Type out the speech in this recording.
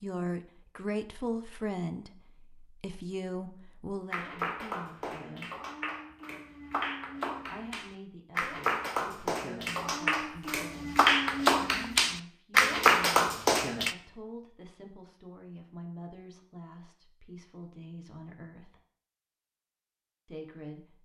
your grateful friend if you will let me in. I have made the effort. I told the simple story of my mother's last peaceful days on earth. Sacred